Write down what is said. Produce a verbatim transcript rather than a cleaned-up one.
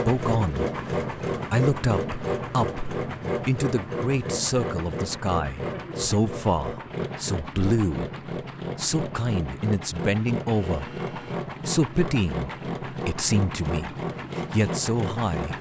spoke on. I looked up, up, into the great circle of the sky, so far, so blue, so kind in its bending over, so pitying, it seemed to me, yet so high